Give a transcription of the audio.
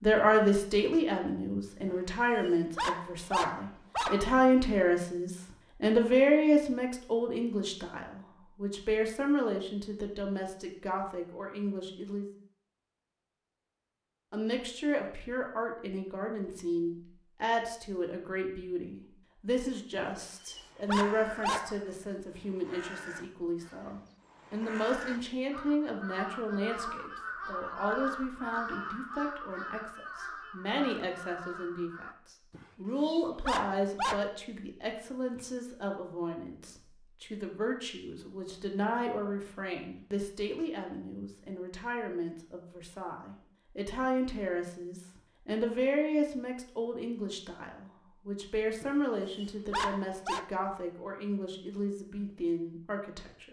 There are the stately avenues and retirements of Versailles, Italian terraces, and a various mixed Old English style, which bears some relation to the domestic Gothic or English A mixture of pure art in a garden scene adds to it a great beauty. This is just, and the reference to the sense of human interest is equally so. In the most enchanting of natural landscapes, there will always be found a defect or an excess, many excesses and defects. Rule applies but to the excellences of avoidance, to the virtues which deny or refrain, the stately avenues and retirements of Versailles, Italian terraces, and a various mixed Old English style, which bears some relation to the domestic Gothic or English Elizabethan architecture.